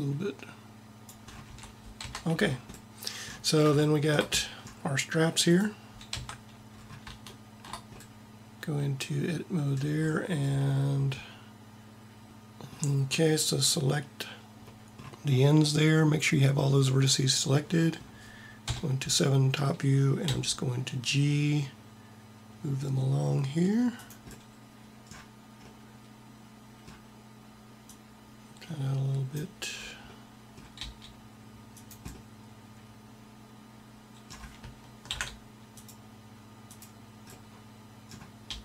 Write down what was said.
a little bit. Okay, so then we got our straps here. Go into edit mode there, and okay, so select the ends there. Make sure you have all those vertices selected. Going to 7 top view, and I'm just going to G, move them along here. Cut out a little bit.